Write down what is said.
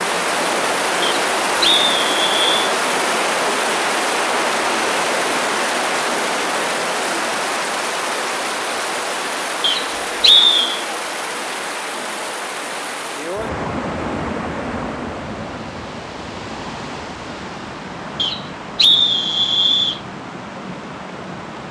(no speech)